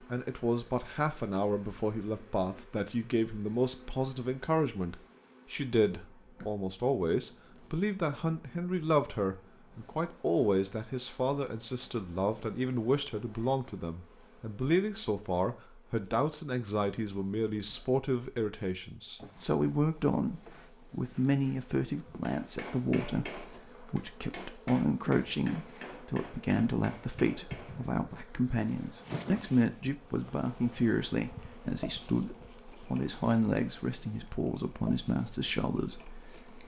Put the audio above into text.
and it was but half an hour before he left Bath that you gave him the most positive encouragement. She did, almost always, believe that Henry loved her, and quite always that his father and sister loved and even wished her to belong to them. And believing so far, her doubts and anxieties were merely sportive irritations. So we worked on, with many a furtive glance at the water, which kept on encroaching till it began to lap the feet of our black companions. Next minute Jip was barking furiously as he stood on his hind legs, resting his paws upon his master's shoulders,